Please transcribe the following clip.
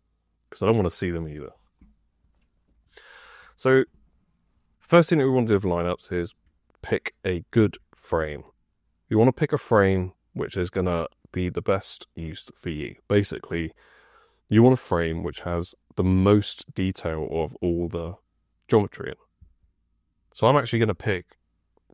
because I don't want to see them either. So, first thing that we want to do with lineups is pick a good frame. You want to pick a frame which is going to be the best used for you. Basically, you want a frame which has the most detail of all the geometry in. So I'm actually going to pick